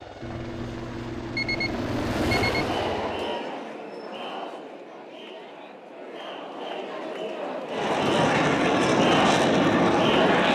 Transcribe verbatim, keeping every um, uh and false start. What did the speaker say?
(no speech)